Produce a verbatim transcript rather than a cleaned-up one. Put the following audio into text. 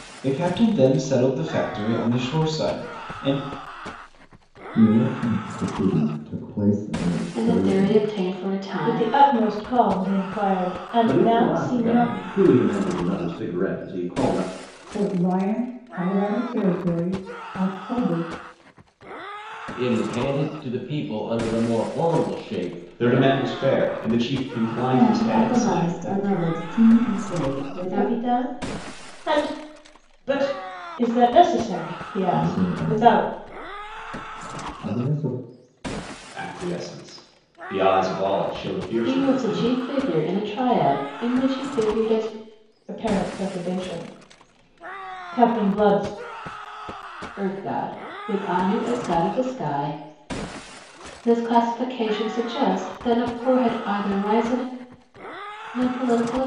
The captain then settled the factory on the shore side, and the election took place in the area obtained for a time. With the utmost calm he inquired, and now Senor... Truly demanded another cigarette as he called up. Fort Ryan, Colorado Territory, October. It is handed to the people under a more honorable shape. Their demand was fair, and the chief inclined his head. Authorized are leveled king and slave without be done. And, but, is that necessary? He asked, without acquiescence. The eyes of all showed fearsome. He was a chief figure in a triad in which he figured as apparent perturbation. Captain Blood's Earth God, with Anu as god of the sky. This classification suggests that Nippur had either risen in political